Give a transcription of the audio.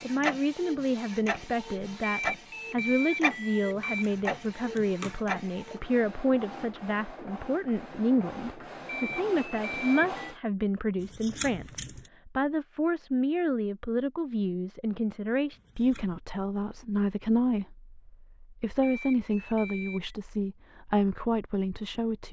It might reasonably have been expected that, as religious zeal had made the recovery of the Palatinate appear a point of such vast importance in England, the same effect must have been produced in France, by the force merely of political views and considerations. You cannot tell that, neither can I. If there is anything further you wish to see, I am quite willing to show it to you.